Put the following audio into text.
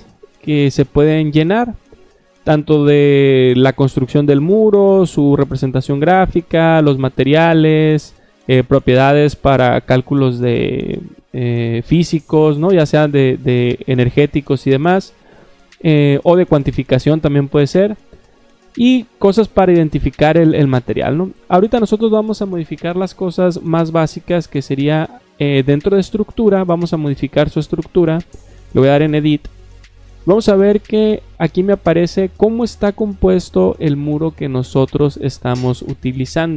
que se pueden llenar, tanto de la construcción del muro, su representación gráfica, los materiales, propiedades para cálculos de físicos, ¿no? Ya sean de energéticos y demás, o de cuantificación también puede ser, y cosas para identificar el material, ¿no? Ahorita nosotros vamos a modificar las cosas más básicas, que sería dentro de estructura. Vamos a modificar su estructura, le voy a dar en edit. Vamos a ver que aquí me aparece cómo está compuesto el muro que nosotros estamos utilizando.